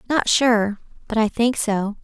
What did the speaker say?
Not sure, but I think so.